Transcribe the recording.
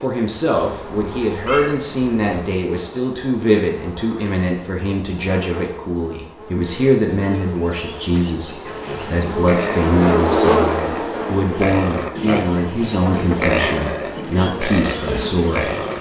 For himself, what he had heard and seen that day was still too vivid and too imminent for him to judge of it coolly. It was here that men had worshipped Jesus, that blood-stained Messiah, who had borne, even in his own confession, not peace but sword.